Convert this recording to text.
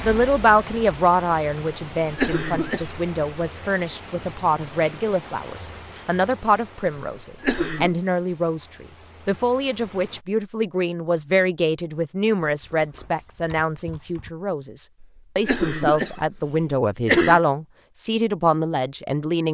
The little balcony of wrought iron which advanced in front of this window was furnished with a pot of red gilliflowers, another pot of primroses, and an early rose tree, the foliage of which, beautifully green, was variegated with numerous red specks announcing future roses. Placed himself at the window of his salon, seated upon the ledge and leaning